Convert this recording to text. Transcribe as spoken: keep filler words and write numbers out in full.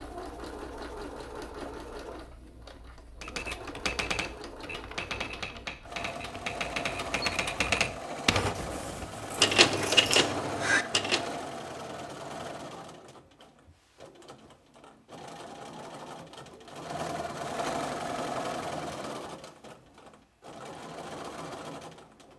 (no speech)